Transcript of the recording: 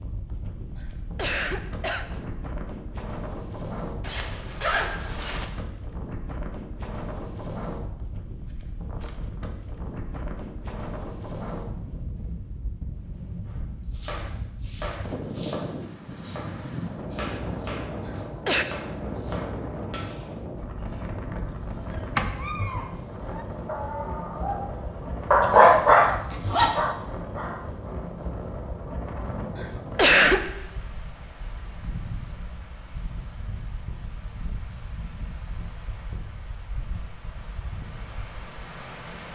(no speech)